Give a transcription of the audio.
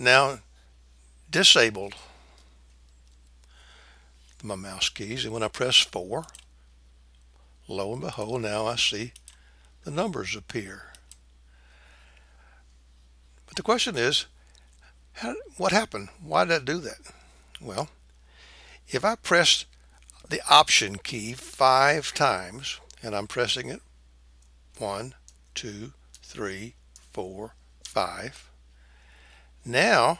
now disabled my mouse keys, and when I press 4, lo and behold, now I see the numbers appear. But the question is, what happened? Why did I do that? Well, if I press the Option key 5 times, and I'm pressing it 1, 2, 3, 4, 5, now